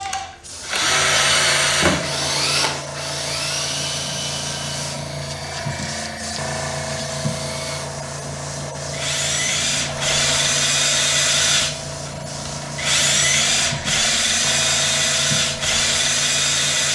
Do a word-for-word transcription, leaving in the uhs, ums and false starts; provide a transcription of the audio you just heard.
(no speech)